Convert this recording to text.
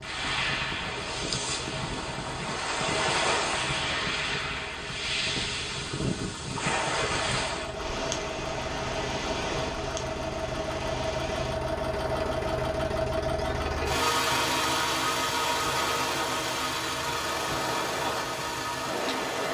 (no speech)